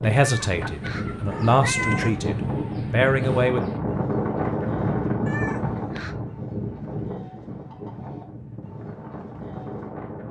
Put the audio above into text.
They hesitated, and at last retreated, bearing away with...